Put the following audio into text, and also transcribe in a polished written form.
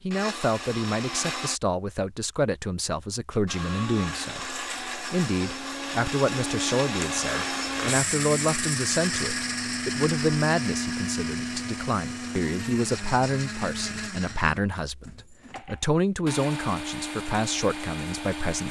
He now felt that he might accept the stall without discredit to himself as a clergyman in doing so. Indeed, after what Mr. Sorby had said, and after Lord Lufton's assent to it would have been madness, he considered, to decline it. Period. He was a pattern parson and a pattern husband, atoning to his own conscience for past shortcomings by present